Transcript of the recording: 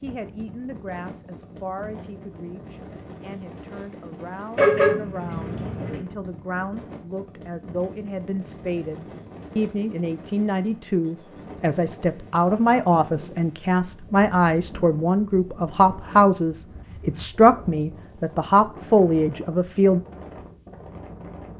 He had eaten the grass as far as he could reach, and had turned around and around until the ground looked as though it had been spaded. Evening in 1892, as I stepped out of my office and cast my eyes toward one group of hop houses, it struck me that the hop foliage of a field